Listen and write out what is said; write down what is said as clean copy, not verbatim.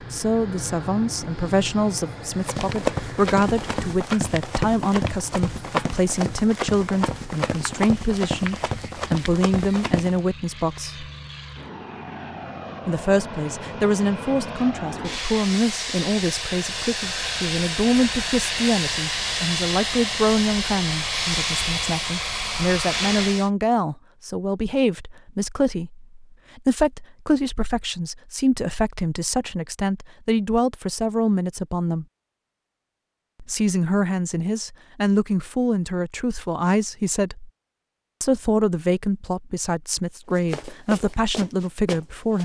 So the savants and professionals of Smith's Pocket were gathered to witness that time-honored custom of placing timid children in a constrained position and bullying them as in a witness box. In the first place, there was an enforced contrast with poor Miss in all this praise of cricket. He was an adornment of Christianity, and he's a likely grown young family, added Mr. McSnagley. And there's that mannerly young gal, so well behaved, Miss Clitty. In fact, Clitty's perfections seemed to affect him to such an extent that he dwelt for several minutes upon them. Seizing her hands in his, and looking full into her truthful eyes, he said, "So thought of the vacant plot beside Smith's grave, and of the passionate little figure before him.